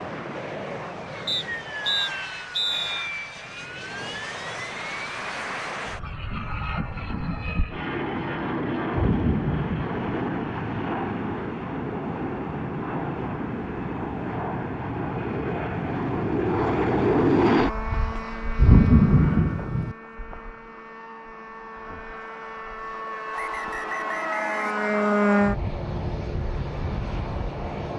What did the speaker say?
(no speech)